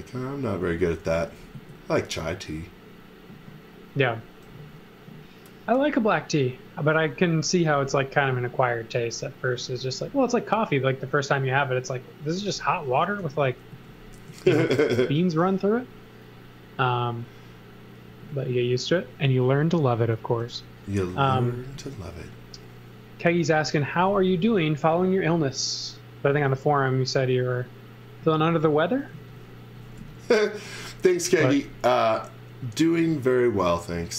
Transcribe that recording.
I'm not very good at that. I like chai tea. Yeah. I like a black tea, but I can see how it's like kind of an acquired taste at first. It's just like, well, it's like coffee. Like the first time you have it, it's like, this is just hot water with like, you know, beans run through it. But you get used to it, and you learn to love it, of course. You learn to love it. Keggy's asking, how are you doing following your illness? But I think on the forum you said you were feeling under the weather? Thanks, Keggy. Doing very well, thanks.